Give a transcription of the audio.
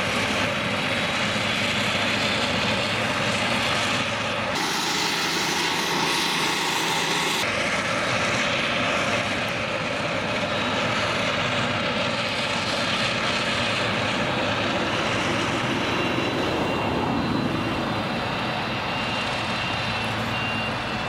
(no speech)